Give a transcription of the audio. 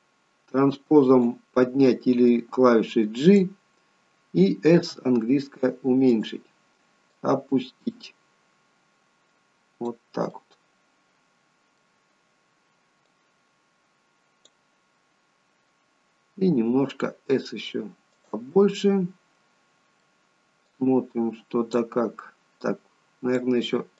транспозом поднять или клавишей G и S английское уменьшить, опустить. Вот так вот. И немножко S еще побольше. Смотрим, что да как. Так, наверное, еще